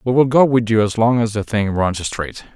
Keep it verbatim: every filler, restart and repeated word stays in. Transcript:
We will go with you as long as the thing runs straight.